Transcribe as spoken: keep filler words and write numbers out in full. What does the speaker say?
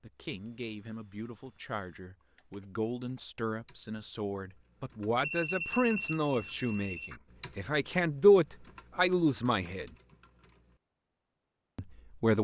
The King gave him a beautiful charger, with golden stirrups and a sword. "But what does a prince know of shoemaking? If I can't do it, I lose my head."